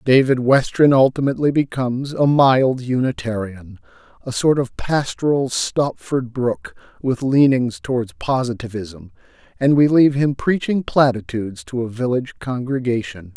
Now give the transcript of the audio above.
David Westren ultimately becomes a mild Unitarian, a sort of pastoral Stopford Brooke with leanings towards positivism, and we leave him preaching platitudes to a village congregation.